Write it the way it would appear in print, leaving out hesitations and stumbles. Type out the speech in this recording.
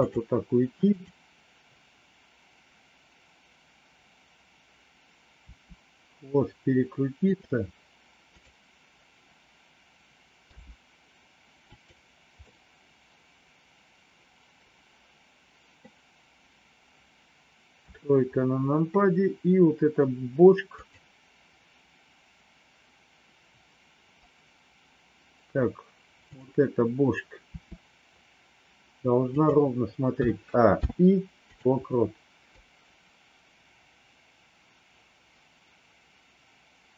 Вот так уйти. Хвост перекрутиться. Тройка на нампаде. И вот эта бошка. Так, вот эта бошка должна ровно смотреть. И вокруг.